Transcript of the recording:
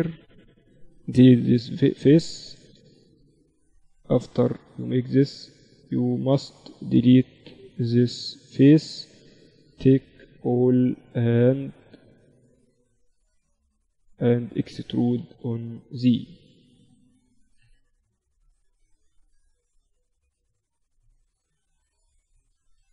this face. After you make this, you must delete this face. Take all and extrude on Z.